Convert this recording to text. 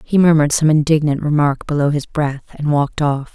He murmured some indignant remark below his breath and walked off.